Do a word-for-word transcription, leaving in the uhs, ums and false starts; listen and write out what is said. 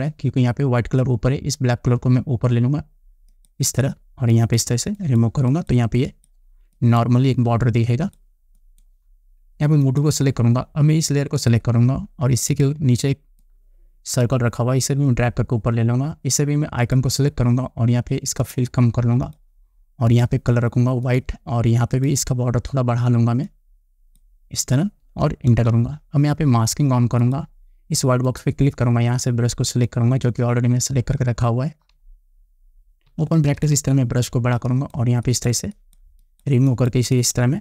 है क्योंकि यहाँ पे व्हाइट कलर ऊपर है, इस ब्लैक कलर को मैं ऊपर ले लूँगा इस तरह और यहाँ पे इस तरह से रिमूव करूँगा तो यहाँ पे ये नॉर्मली एक बॉर्डर दिखेगा। यहाँ पे मोटू को सिलेक्ट करूँगा। अब मैं इस लेयर को सिलेक्ट करूँगा और इसी के नीचे एक सर्कल रखा हुआ है, इसे भी मैं ड्रैग करके ऊपर ले लूँगा। इसे भी मैं आइकन को सिलेक्ट करूँगा और यहाँ पे इसका फिल कम कर लूँगा और यहाँ पे कलर रखूँगा वाइट और यहाँ पे भी इसका बॉर्डर थोड़ा बढ़ा लूँगा मैं इस तरह और इंटर करूँगा। अब मैं यहाँ पे मास्किंग ऑन करूँगा, इस वाइट बॉक्स पे क्लिक करूँगा, यहाँ से ब्रश को सिलेक्ट करूँगा जो कि ऑलरेडी मैंने सेलेक्ट करके रखा हुआ है। ओपन ब्रैकेट इस तरह मैं ब्रश को बड़ा करूँगा और यहाँ पे इस तरह से रिमूव करके इसे इस तरह में